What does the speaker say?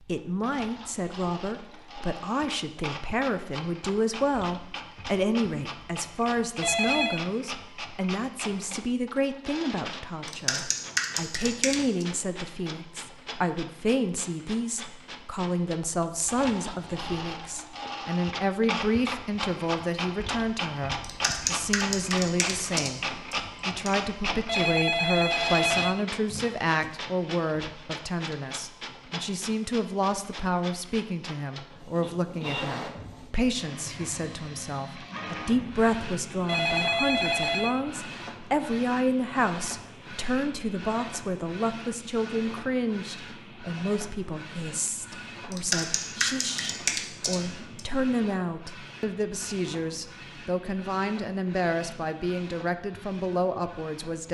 "It might," said Robert, "but I should think paraffin would do as well, at any rate as far as the smell goes, and that seems to be the great thing about Tatcha." "I take your meaning," said the Phoenix. "I would fain see these calling themselves sons of the Phoenix." And in every brief interval that he returned to her, the scene was nearly the same. He tried to perpetuate her by some unobtrusive act or word of tenderness, and she seemed to have lost the power of speaking to him or of looking at him. "Patience," he said to himself. A deep breath was drawn by hundreds of lungs. Every eye in the house turned to the box where the luckless children cringed, and most people hissed or said "shish" or "turn them out." Of the besiegers, though confined and embarrassed by being directed from below upwards, was